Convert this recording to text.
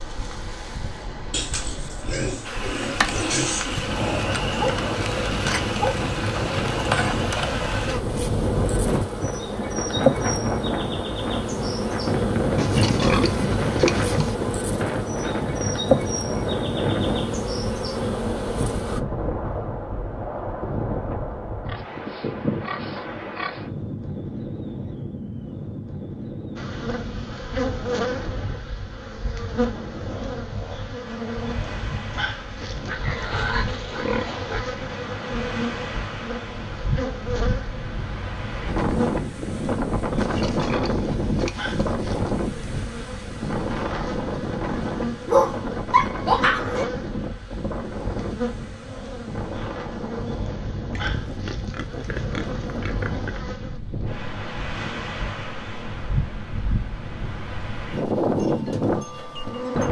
(no speech)